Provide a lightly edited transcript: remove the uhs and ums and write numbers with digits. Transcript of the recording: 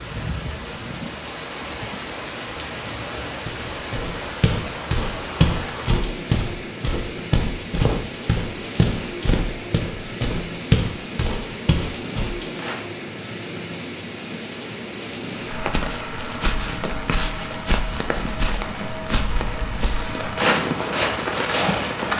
(no speech)